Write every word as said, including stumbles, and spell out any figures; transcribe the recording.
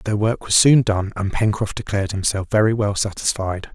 Their work was soon done, and Pencroff declared himself very well satisfied.